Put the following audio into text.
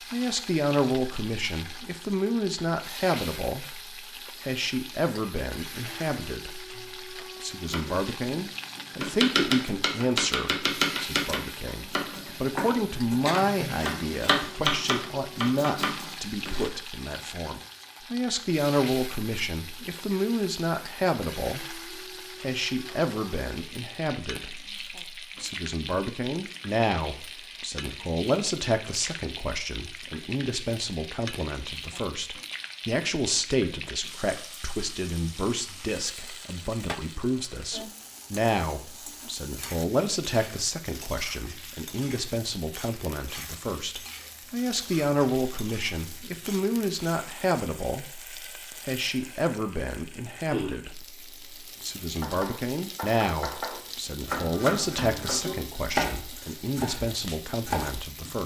I ask the Honorable Commission if the moon is not habitable, has she ever been inhabited? Citizen Barbicane, I think that you can answer, says Barbicane. But according to my idea, the question ought not to be put in that form. I ask the Honorable Commission if the moon is not habitable, has she ever been inhabited? Citizen Barbicane. Now, said Nicole, let us attack the second question, an indispensable complement of the first. The actual state of this cracked, twisted, and burst disk abundantly proves this. Now, said Nicole, let us attack the second question, an indispensable complement of the first. I ask the Honorable Commission if the moon is not habitable, has she ever been inhabited? Citizen Barbicane. Now, said Nicole, let us attack the second question, an indispensable complement of the first.